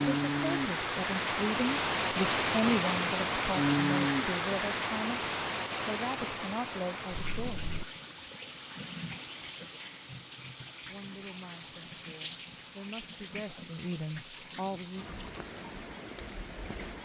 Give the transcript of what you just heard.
disappointed that in Sweden, which anyone would have thought the most stable about climate, the rabbits cannot live out of doors. One little mouse went ashore. There must be guests in Eden, all the evening.